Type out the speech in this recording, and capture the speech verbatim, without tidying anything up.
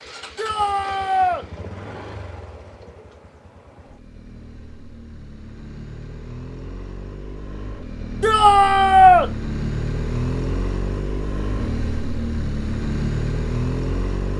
(no speech)